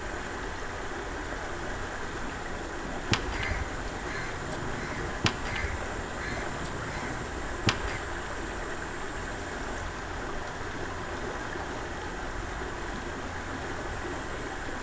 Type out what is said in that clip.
(no speech)